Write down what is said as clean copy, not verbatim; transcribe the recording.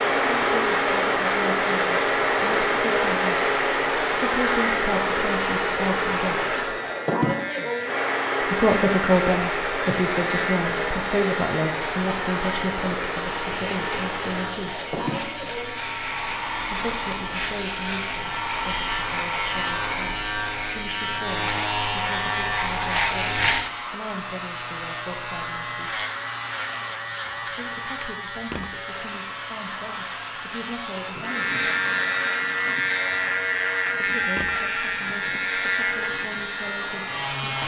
Separating private countries and guests. He thought that a cold air, as he said just now, passed over that log and left the impression upon it of a scattered ink and steaming juice. Unfortunately, the phrase in use was to say, finished his story, because the book from the first and I am getting to the book 5 minutes. It was the copy of the sentence that continued to sound better, but he was not all the same. It's good,